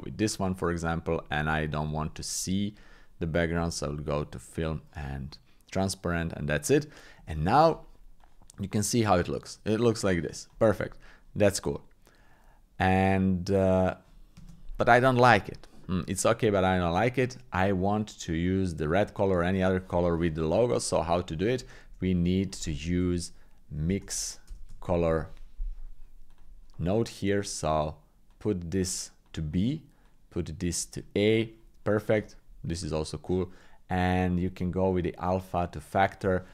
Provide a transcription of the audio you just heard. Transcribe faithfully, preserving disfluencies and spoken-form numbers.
with this one, for example, and I don't want to see the background, so I'll go to film and transparent, and that's it. And now you can see how it looks. It looks like this. Perfect. That's cool. And uh, but I don't like it. It's okay, but I don't like it. I want to use the red color or any other color with the logo. So how to do it? We need to use mix color node here. So put this to B, put this to A. Perfect. This is also cool. And you can go with the alpha to factor